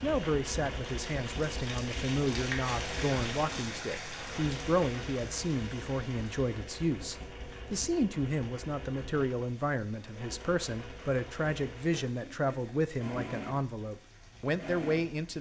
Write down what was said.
Melbury sat with his hands resting on the familiar knobbed-thorn walking stick, whose growing he had seen before he enjoyed its use. The scene to him was not the material environment of his person, but a tragic vision that traveled with him like an envelope. Went their way into